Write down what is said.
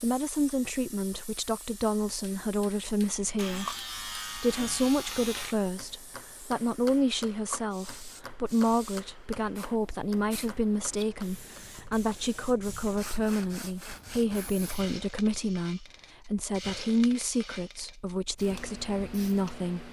The medicines and treatment which Dr. Donaldson had ordered for Mrs. Hale did her so much good at first that not only she herself, but Margaret began to hope that he might have been mistaken and that she could recover permanently. He had been appointed a committee man and said that he knew secrets of which the exoteric knew nothing.